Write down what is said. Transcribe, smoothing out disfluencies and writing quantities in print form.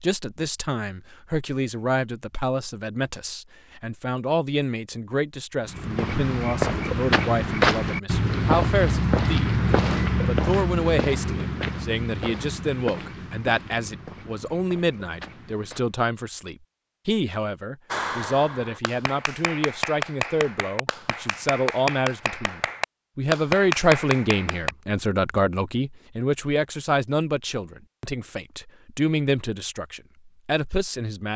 Just at this time Hercules arrived at the palace of Admetus, and found all the inmates in great distress from the impending loss of a devoted wife and beloved mistress. "How fares it with thee?" But Thor went away hastily, saying that he had just then woke, and that as it was only midnight there was still time for sleep. He, however, resolved that if he had an opportunity of striking a third blow, it should settle all matters between them. "We have a very trifling game here," answered Utgard-Loki, "in which we exercise none but children, hunting fate, dooming them to destruction. Oedipus in his